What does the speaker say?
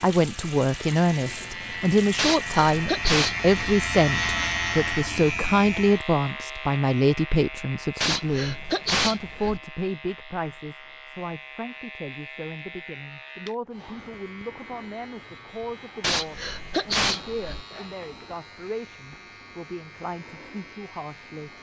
I went to work in earnest, and in a short time paid every cent that was so kindly advanced by my lady patrons of St. I can't afford to pay big prices, so I frankly tell you so in the beginning. The northern people will look upon them as the cause of the war, and I fear, in their exasperation, will be inclined to treat you harshly.